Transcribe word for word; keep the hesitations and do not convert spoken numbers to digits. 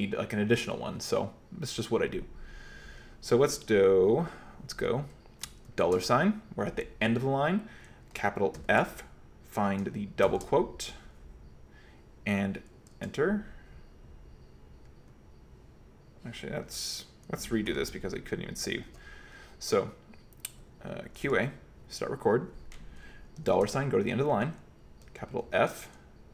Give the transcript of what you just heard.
need like an additional one. So that's just what I do. So let's do, let's go dollar sign. We're at the end of the line, capital F, find the double quote and enter. Actually, that's, let's redo this because I couldn't even see. So uh, Q A, start record, dollar sign, go to the end of the line, capital F,